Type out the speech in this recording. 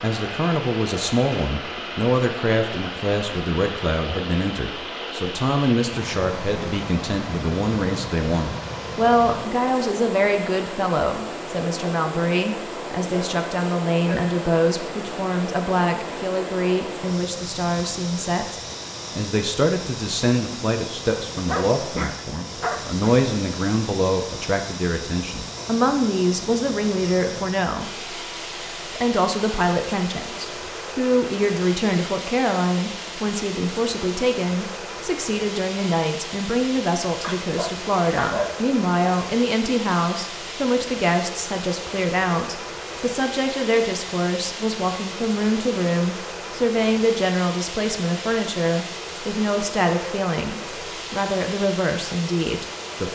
As the Carnival was a small one, no other craft in the class with the Red Cloud had been entered, so Tom and Mr. Sharp had to be content with the one race they wanted. Well, Giles is a very good fellow, said Mr. Malbury, as they struck down the lane under boughs which formed a black filigree in which the stars seemed set. As they started to descend the flight of steps from the loft platform, a noise in the ground below attracted their attention. Among these was the ringleader Fourneau, and also the pilot Trenchant, who, eager to return to Fort Caroline, whence he had been forcibly taken, succeeded during the night in bringing the vessel to the coast of Florida. Meanwhile, in the empty house, from which the guests had just cleared out, the subject of their discourse was walking from room to room, surveying the general displacement of furniture with no ecstatic feeling, rather the reverse indeed. The